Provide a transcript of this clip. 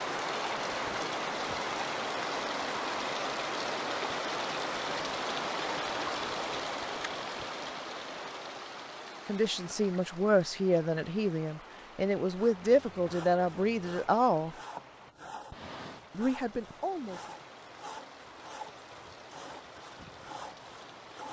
Conditions seemed much worse here than at Helium, and it was with difficulty that I breathed at all. We had been almost...